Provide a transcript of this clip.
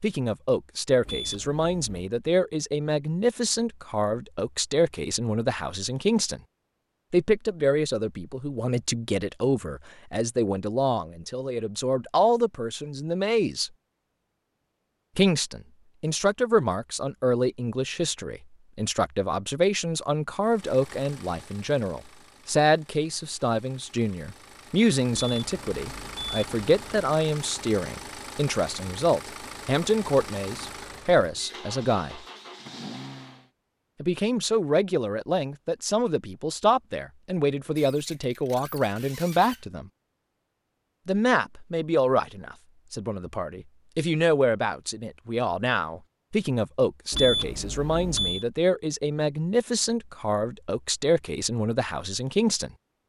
Speaking of oak staircases reminds me that there is a magnificent carved oak staircase in one of the houses in Kingston. They picked up various other people who wanted to get it over as they went along until they had absorbed all the persons in the maze. Kingston. Instructive remarks on early English history. Instructive observations on carved oak and life in general. Sad case of Stuyvesant Jr. Musings on antiquity. I forget that I am steering. Interesting result. Hampton Court Maze. Paris as a guide. It became so regular at length that some of the people stopped there and waited for the others to take a walk around and come back to them. "The map may be all right enough," said one of the party, "if you know whereabouts in it we are now." Speaking of oak staircases reminds me that there is a magnificent carved oak staircase in one of the houses in Kingston.